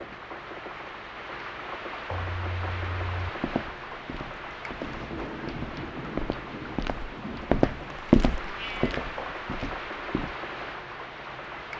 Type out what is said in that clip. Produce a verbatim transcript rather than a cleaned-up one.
(no speech)